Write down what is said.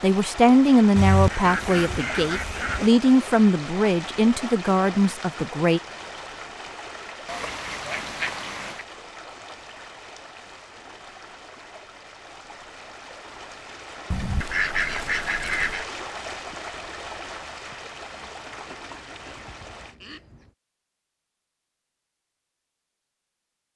They were standing in the narrow pathway at the gate, leading from the bridge into the gardens of the great.